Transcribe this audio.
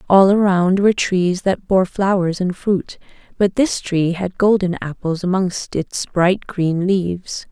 All around were trees that bore flowers and fruit, but this tree had golden apples amongst its bright green leaves.